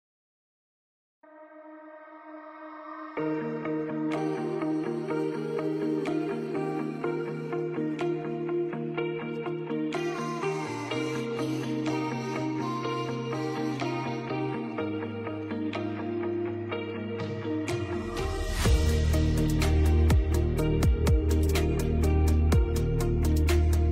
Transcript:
(no speech)